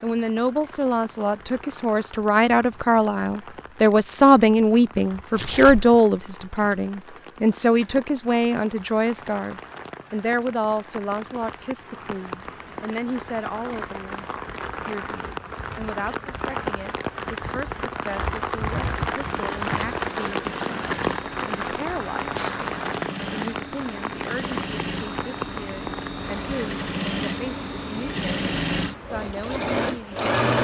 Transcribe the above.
And when the noble Sir Launcelot took his horse to ride out of Carlisle, there was sobbing and weeping for pure dole of his departing. And so he took his way unto Joyous Gard, and therewithal Sir Launcelot kissed the Queen, and then he said all openly, "Hear ye." And without suspecting it, his first success was to arrest the pistol in the act of being discharged, and to paralyze him. In his opinion, the urgency of his disappeared, and who, in the face of this new terror, saw no inconvenience